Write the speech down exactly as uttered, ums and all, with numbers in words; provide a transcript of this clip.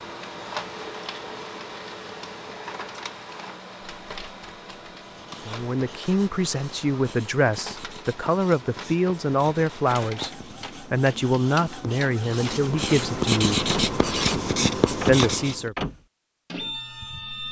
And when the king presents you with a dress the color of the fields and all their flowers, and that you will not marry him until he gives it to you, then the sea serpent